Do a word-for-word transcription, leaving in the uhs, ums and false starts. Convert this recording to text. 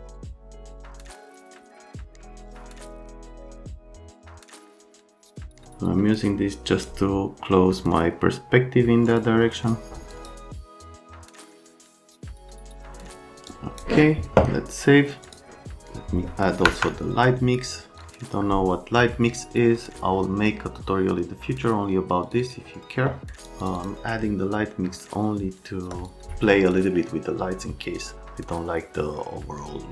I'm using this just to close my perspective in that direction. Okay, let's save. Let me add also the light mix. If you don't know what light mix is, I will make a tutorial in the future only about this if you care. I'm adding the light mix only to play a little bit with the lights in case we don't like the overall